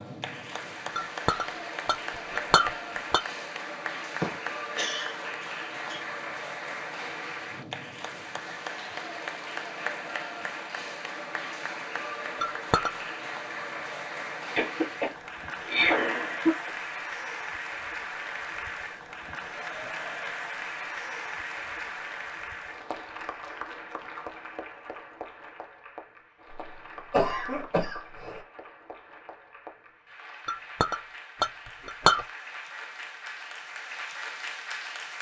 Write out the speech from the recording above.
(no speech)